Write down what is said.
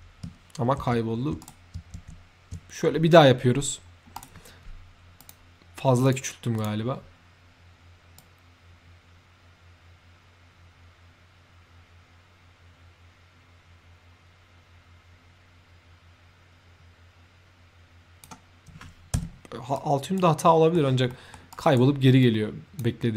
Ama kayboldu. Şöyle bir daha yapıyoruz. Fazla küçülttüm galiba. Altium'da hata olabilir ancak kaybolup geri geliyor beklediğim.